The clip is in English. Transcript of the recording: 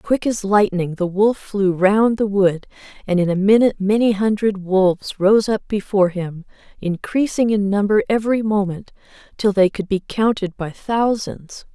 Quick as lightning the wolf flew round the wood, and in a minute many hundred wolves rose up before him, increasing in number every moment, till they could be counted by thousands.